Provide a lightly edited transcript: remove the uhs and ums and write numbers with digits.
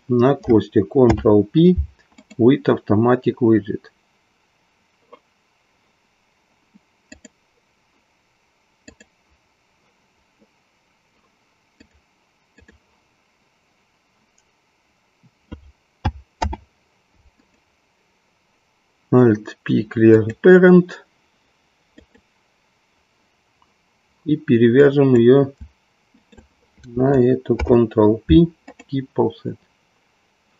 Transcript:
на Косте. Ctrl-P, with Automatic Widget. Alt-P, Clear Parent. И перевяжем ее на эту Ctrl-P, Keep Offset.